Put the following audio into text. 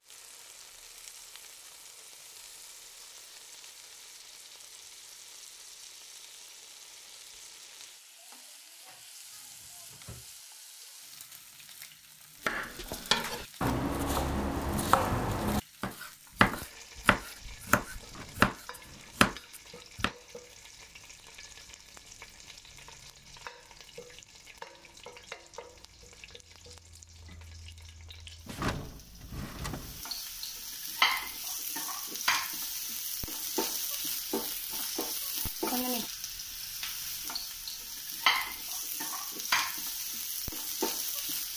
(no speech)